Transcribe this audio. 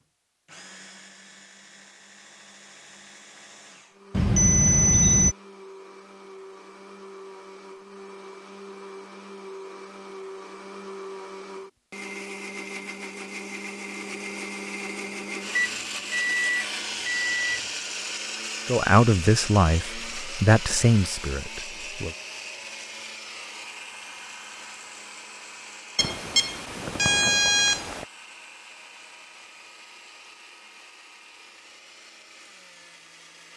Go out of this life, that same spirit will.